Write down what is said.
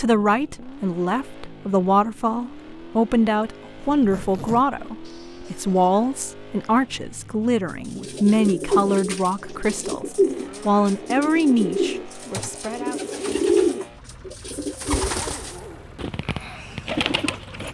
To the right and left of the waterfall opened out a wonderful grotto, its walls and arches glittering with many colored rock crystals, while in every niche were spread out